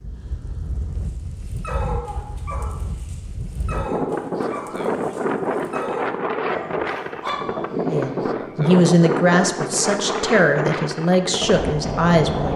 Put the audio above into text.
He was in the grasp of such terror that his legs shook and his eyes were like